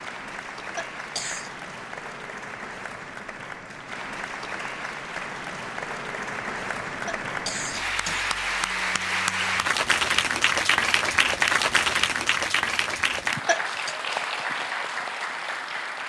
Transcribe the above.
(no speech)